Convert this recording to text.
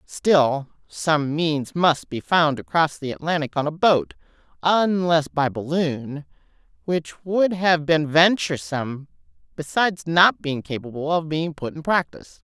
Still, some means must be found to cross the Atlantic on a boat, unless by balloon, which would have been venturesome, besides not being capable of being put in practice.